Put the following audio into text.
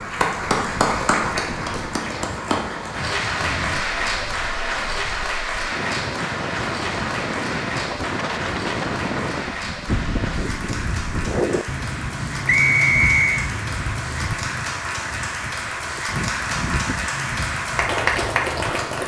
(no speech)